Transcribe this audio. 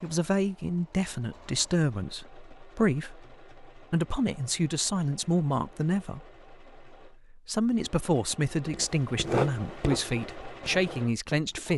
It was a vague, indefinite disturbance, brief, and upon it ensued a silence more marked than ever. Some minutes before, Smith had extinguished the lamp to his feet, shaking his clenched fist